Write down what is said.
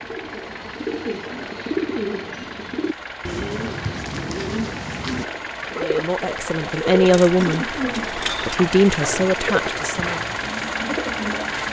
More excellent than any other woman, but he deemed her so attached to someone.